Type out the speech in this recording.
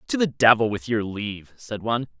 "To the devil with your leave," said one.